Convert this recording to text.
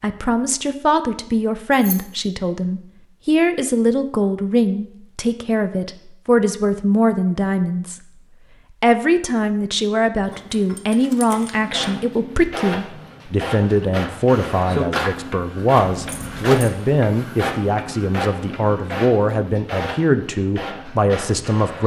"I promised your father to be your friend," she told him. "Here is a little gold ring. Take care of it, for it is worth more than diamonds. Every time that you are about to do any wrong action, it will prick you." Defended and fortified as Vicksburg was, would have been if the axioms of the art of war had been adhered to by a system of